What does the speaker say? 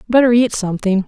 Better eat something.